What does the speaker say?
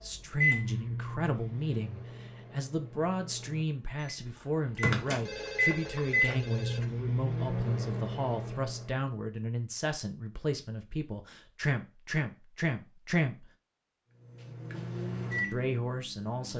strange and incredible meeting. As the broad stream passed before him to the right, tributary gangways from the remote uplands of the hall thrust downward in an incessant replacement of people. Tramp, tramp, tramp, tramp. Dray horse and all such